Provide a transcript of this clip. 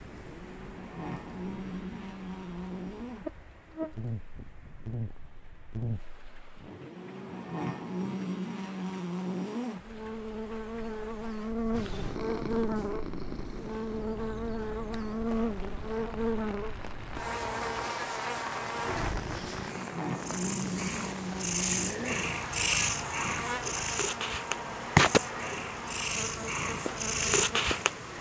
(no speech)